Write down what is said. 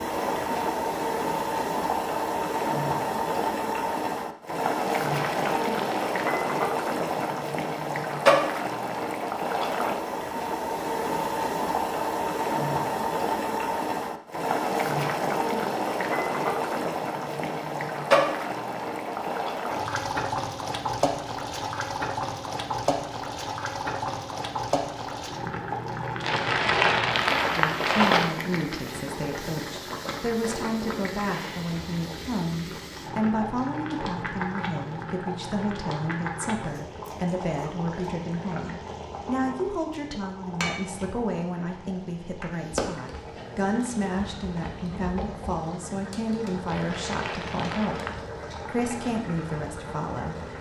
There was time to go back away from the town, and by following the path down the hill, could reach the hotel and get supper, and a bed, or be driven home. Now you hold your tongue and let me slip away when I think we've hit the right spot. Gun smashed in that confounded fall, so I can't even fire a shot to call home. Chris can't leave the rest to follow.